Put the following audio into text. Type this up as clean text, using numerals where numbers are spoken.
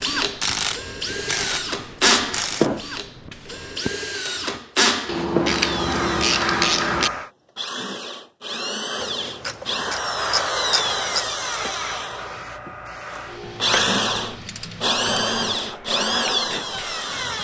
(no speech)